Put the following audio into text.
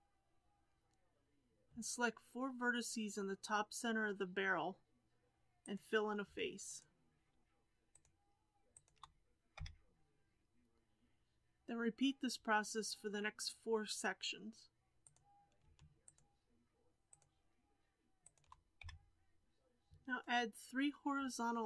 And select 4 vertices in the top center of the barrel and fill in a face. Then repeat this process for the next 4 sections. Now add 3 horizontal